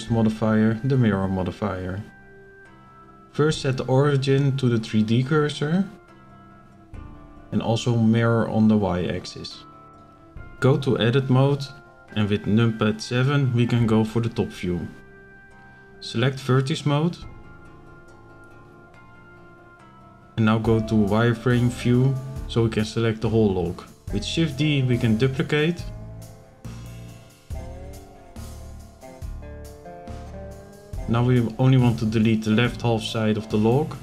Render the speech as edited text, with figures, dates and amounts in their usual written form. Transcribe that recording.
modifier, the mirror modifier. First set the origin to the 3D cursor and also mirror on the y-axis. Go to edit mode and with numpad 7 we can go for the top view. Select vertex mode and now go to wireframe view so we can select the whole log. With Shift D we can duplicate. Now we only want to delete the left half side of the log.